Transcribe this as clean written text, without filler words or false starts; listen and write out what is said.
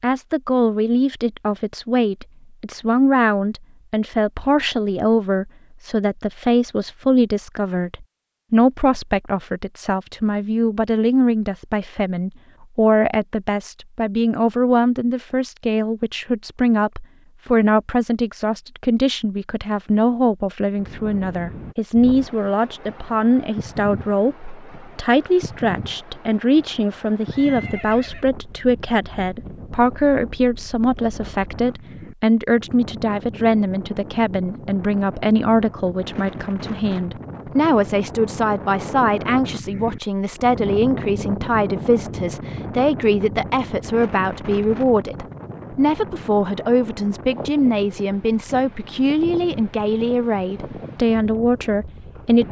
As the gull relieved it of its weight, it swung round and fell partially over, so that the face was fully discovered. No prospect offered itself to my view but a lingering death by famine, or at the best by being overwhelmed in the first gale which should spring up, for in our present exhausted condition we could have no hope of living through another. His knees were lodged upon a stout rope, tightly stretched, and reaching from the heel of the bowsprit to a cathead. Parker appeared somewhat less affected, and urged me to dive at random into the cabin and bring up any article which might come to hand. Now, as they stood side by side, anxiously watching the steadily increasing tide of visitors, they agreed that their efforts were about to be rewarded. Never before had Overton's big gymnasium been so peculiarly and gaily arrayed. Day under water, and it